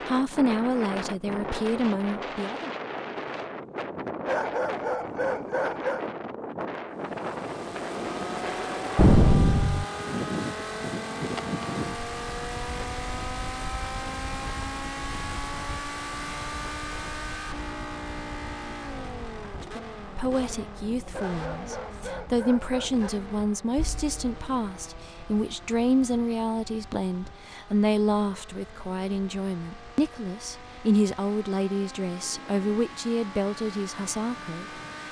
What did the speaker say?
Half an hour later, there appeared among the other. Poetic youth forms, those impressions of one's most distant past in which dreams and realities blend, and they laughed with quiet enjoyment. Nicholas, in his old lady's dress, over which he had belted his hussar coat,